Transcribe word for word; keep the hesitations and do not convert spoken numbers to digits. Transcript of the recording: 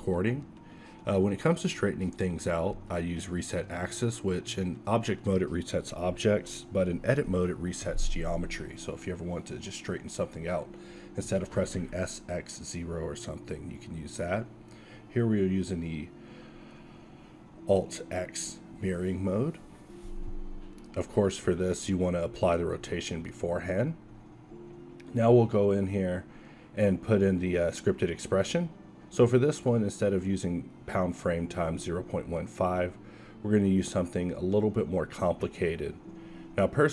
recording. Uh, when it comes to straightening things out, I use reset axis, which in object mode it resets objects, but in edit mode it resets geometry. So if you ever want to just straighten something out, instead of pressing S X zero or something, you can use that. Here we are using the Alt X mirroring mode. Of course, for this you want to apply the rotation beforehand. Now we'll go in here and put in the uh, scripted expression. So for this one, instead of using pound frame times zero point one five, we're going to use something a little bit more complicated. Now, personally,